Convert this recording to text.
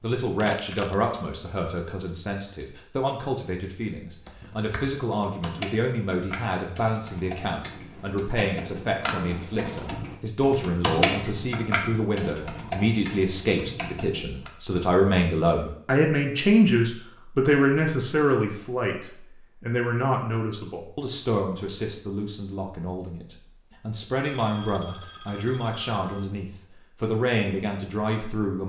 The little wretch had done her utmost to hurt her cousin's sensitive, though uncultivated feelings, and a physical argument was the only mode he had of balancing the account and repaying its effects on the inflictor. His daughter-in-law, on perceiving him through the window, immediately escaped to the kitchen, so that I remained alone. I had made changes, but they were necessarily slight, and they were not noticeable. I called a stone to assist the loosened lock in holding it, and spreading my umbrella, I drew my charge underneath, for the rain began to drive through the